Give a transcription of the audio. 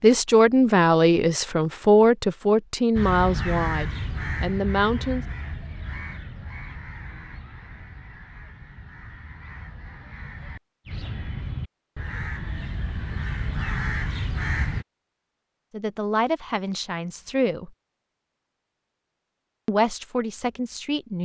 This Jordan Valley is from 4 to 14 miles wide, and the mountains so that the light of heaven shines through. West 42nd Street, New